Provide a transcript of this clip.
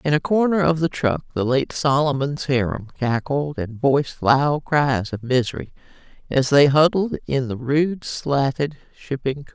In a corner of the truck, the late Solomon's harem cackled and voiced loud cries of misery as they huddled in the rude, slatted shipping